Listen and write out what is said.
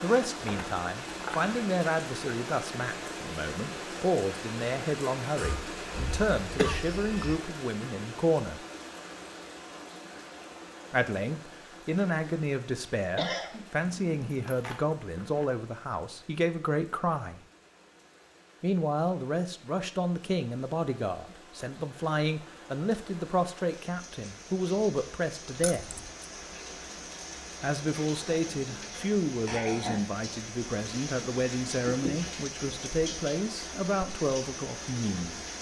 The rest, meantime, finding their adversary thus matched for the moment, paused in their headlong hurry, and turned to the shivering group of women in the corner. At length, in an agony of despair, fancying he heard the goblins all over the house, he gave a great cry. Meanwhile, the rest rushed on the king and the bodyguard, sent them flying, and lifted the prostrate captain, who was all but pressed to death. As before stated, few were those invited to be present at the wedding ceremony, which was to take place about 12 o'clock noon.